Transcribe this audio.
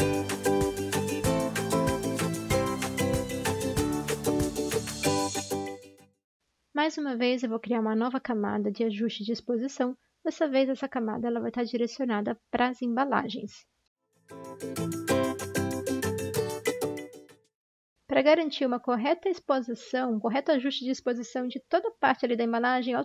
Mais uma vez eu vou criar uma nova camada de ajuste de exposição. Dessa vez essa camada ela vai estar direcionada para as embalagens. Para garantir uma correta exposição, um correto ajuste de exposição de toda a parte ali da embalagem,